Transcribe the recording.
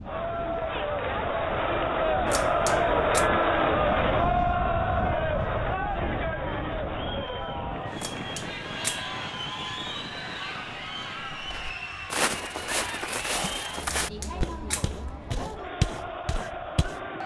(no speech)